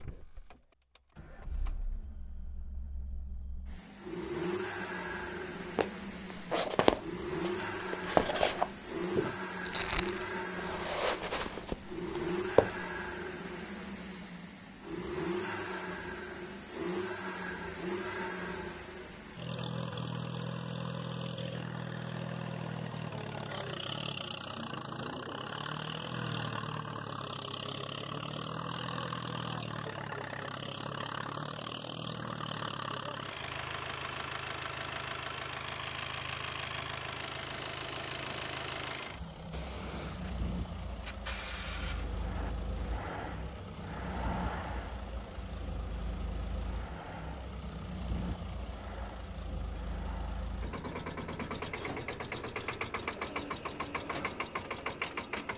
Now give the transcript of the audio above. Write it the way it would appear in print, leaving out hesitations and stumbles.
(no speech)